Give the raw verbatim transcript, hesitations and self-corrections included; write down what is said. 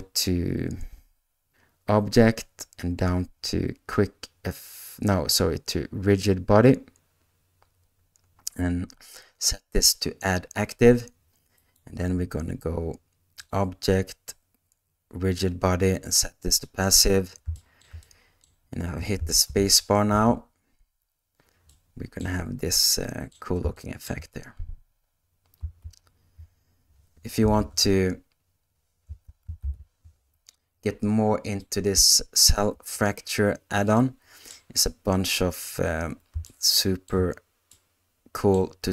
to object and down to quick F, no, sorry, to rigid body, and set this to add active. And then we're going to go object, rigid body, and set this to passive. And I'll hit the space bar now. We're going to have this uh, cool looking effect there. If you want to get more into this cell fracture add-on, it's a bunch of um, super cool tutorials